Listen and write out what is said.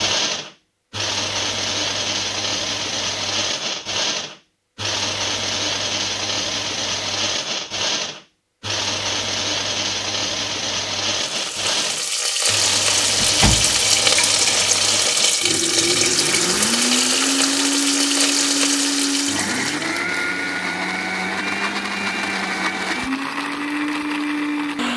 (no speech)